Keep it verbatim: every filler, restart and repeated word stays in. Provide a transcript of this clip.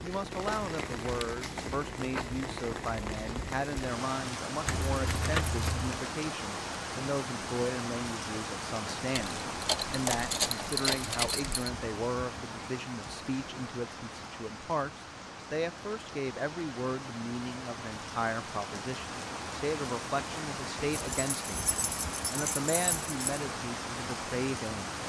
You must allow that the words, first made use of by men, had in their minds a much more extensive signification than those employed in languages of some standing, and that, considering how ignorant they were of the division of speech into its constituent parts, they at first gave every word the meaning of an entire proposition, save a reflection of the state against nature, and that the man who meditates is a depraved animal,